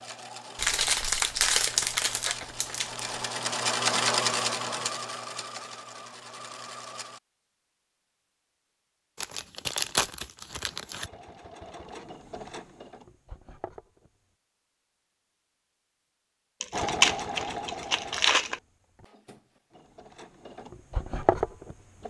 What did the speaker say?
(no speech)